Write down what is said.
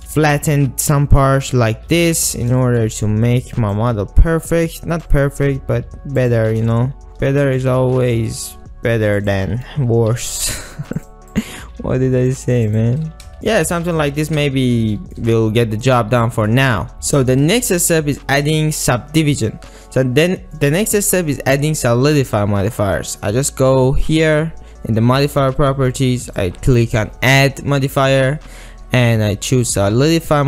flattened some parts like this in order to make my model perfect. Not perfect, but better, you know. Better is always better than worse. What did I say, man? Yeah, something like this maybe will get the job done for now. So the next step is adding subdivision. So then the next step is adding solidify modifiers. I just go here in the modifier properties, I click on add modifier and I choose solidify